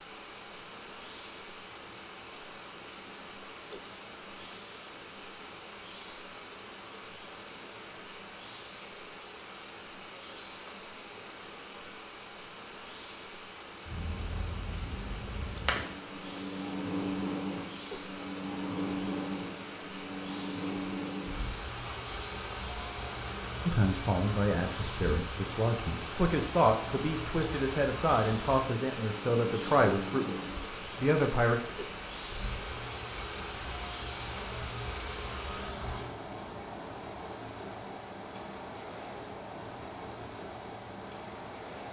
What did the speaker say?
Sometimes falling by atmospheric dislodgement. Slicker's thought, the beast twisted his head aside and tossed his antlers so that the try was fruitless. The other pirate...